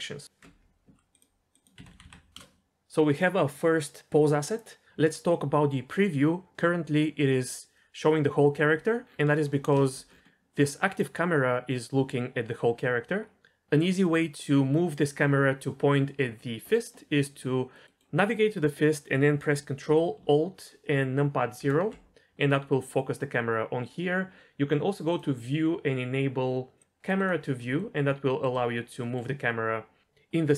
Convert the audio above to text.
actions. So we have our first pose asset. Let's talk about the preview. Currently it is showing the whole character, and that is because this active camera is looking at the whole character. An easy way to move this camera to point at the fist is to navigate to the fist and then press Ctrl, Alt, and numpad 0, and that will focus the camera on here. You can also go to View and enable Camera to View, and that will allow you to move the camera in the